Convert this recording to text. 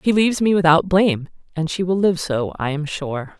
He leaves me without blame, and she will live so, I am sure.